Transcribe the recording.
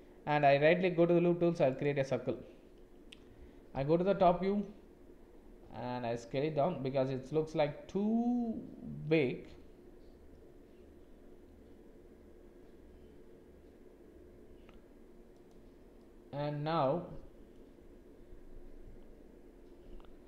and I right click, go to the loop tool, so I'll create a circle. I go to the top view and I scale it down because it looks like too big. And now